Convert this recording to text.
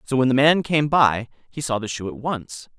So when the man came by, he saw the shoe at once.